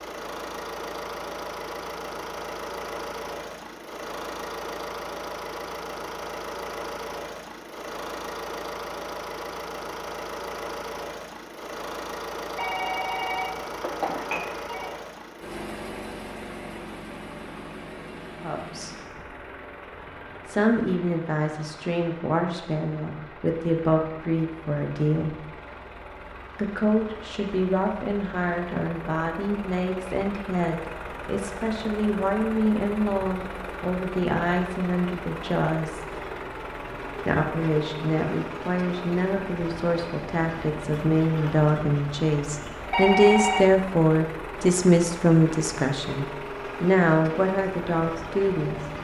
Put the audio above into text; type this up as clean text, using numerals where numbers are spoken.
Some even advise a strained water spaniel with the above breed for a deal. The coat should be rough and hard on body, legs, and head, especially wiry and long over the eyes and under the jaws. The operation that requires none of the resourceful tactics of man and dog in the chase, and is, therefore, dismissed from the discussion. Now, what are the dog's duties?